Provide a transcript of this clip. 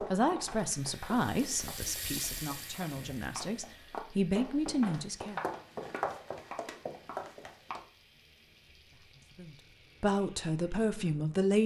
As I expressed some surprise at this piece of nocturnal gymnastics, he begged me to note his care. About her the perfume of the lady